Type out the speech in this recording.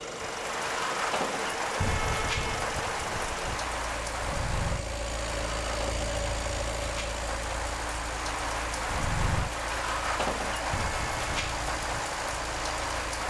(no speech)